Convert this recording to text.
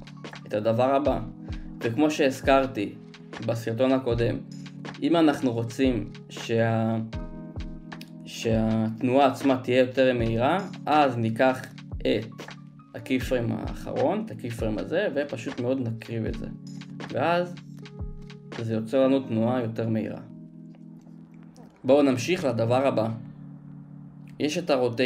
את הדבר הבא. וכמו שהזכרתי בסרטון הקודם, אם אנחנו רוצים שהתנועה עצמה תהיה יותר מהירה, אז ניקח את הקיפריים האחרון, את הקיפריים הזה, ופשוט מאוד נקריב את זה. ואז זה יוצר לנו תנועה יותר מהירה. בואו נמשיך לדבר הבא. יש את הרוטיישן.